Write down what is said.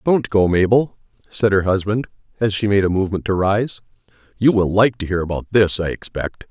"Don't go, Mabel," said her husband, as she made a movement to rise. "You will like to hear about this, I expect."